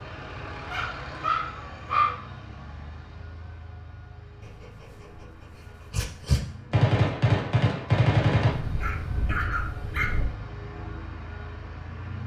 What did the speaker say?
(no speech)